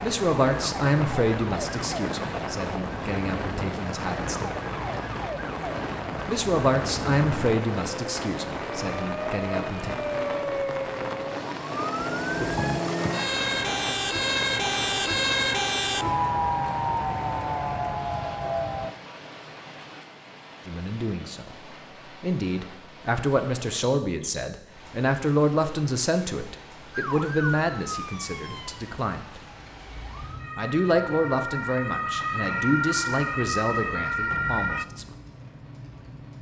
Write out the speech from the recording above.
"Miss Robarts, I am afraid you must excuse me," said he, getting up and taking his hat and stick. "Miss Robarts, I am afraid you must excuse me," said he, getting up and in doing so. Indeed, after what Mr. Sowerby had said, and after Lord Lufton's assent to it, it would have been madness, he considered, to decline it. "I do like Lord Lufton very much, and I do dislike Griselda Grantly almost as much."